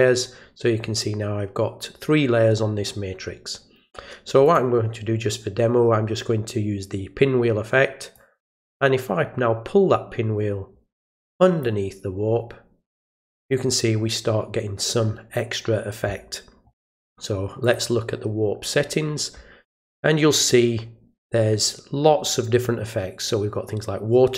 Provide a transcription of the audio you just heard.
layers. So you can see now I've got 3 layers on this matrix. So what I'm going to do just for demo, I'm just going to use the pinwheel effect. And if I now pull that pinwheel underneath the warp, you can see we start getting some extra effect. So let's look at the warp settings, and you'll see there's lots of different effects. So we've got things like water